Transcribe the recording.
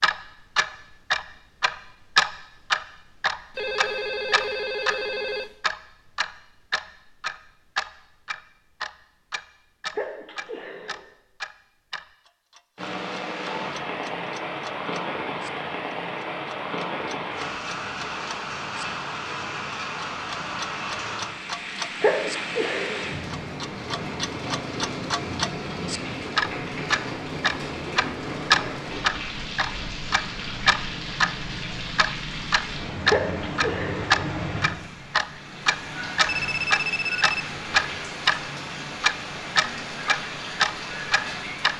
(no speech)